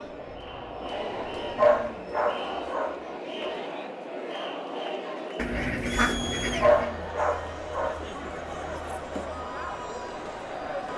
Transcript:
(no speech)